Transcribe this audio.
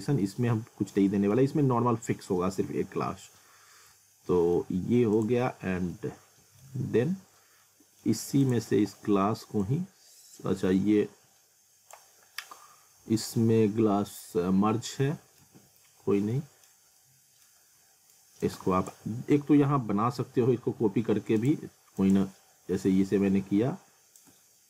इसमें हम कुछ नहीं देने वाले, इसमें नॉर्मल फिक्स होगा सिर्फ एक क्लास। तो ये हो गया एंड देन इसी में से इस क्लास को ही, अच्छा ये इसमें क्लास मर्ज है, कोई नहीं, इसको आप एक तो यहाँ बना सकते हो, इसको कॉपी करके भी, कोई ना, जैसे ये से मैंने किया